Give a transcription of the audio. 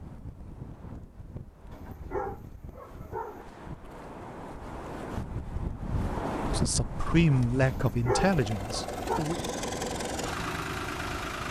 It's a supreme lack of intelligence.